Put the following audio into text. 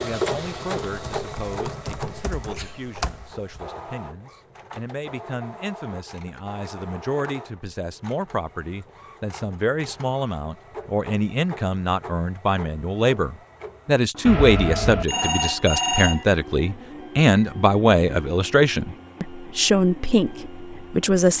We have only further to suppose a considerable diffusion of Socialist opinions, and it may become infamous in the eyes of the majority to possess more property than some very small amount, or any income not earned by manual labor. That is too weighty a subject to be discussed parenthetically and by way of illustration. Shown pink, which was a